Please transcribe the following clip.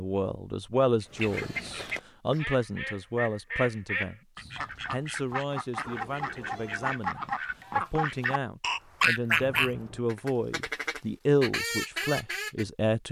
the world, as well as joys, unpleasant as well as pleasant events. Hence arises the advantage of examining, of pointing out, and endeavouring to avoid the ills which flesh is heir to.